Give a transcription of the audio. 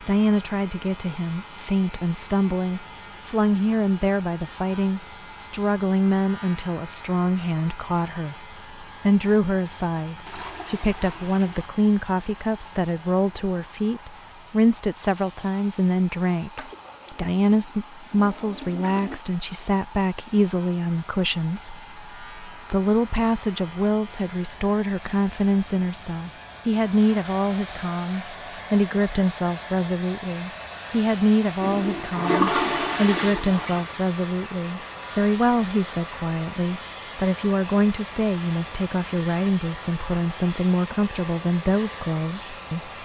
Diana tried to get to him, faint and stumbling, flung here and there by the fighting, struggling men, until a strong hand caught her and drew her aside. She picked up one of the clean coffee cups that had rolled to her feet, rinsed it several times, and then drank. Diana's muscles relaxed, and she sat back easily on the cushions. The little passage of Will's had restored her confidence in herself. He had need of all his calm, and he gripped himself resolutely. "Very well," he said quietly, "but if you are going to stay, you must take off your riding boots and put on something more comfortable than those clothes."